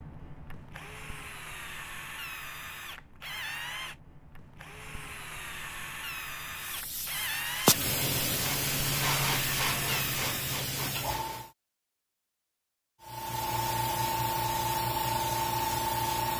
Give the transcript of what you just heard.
(no speech)